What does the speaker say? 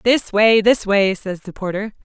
This way, says the porter.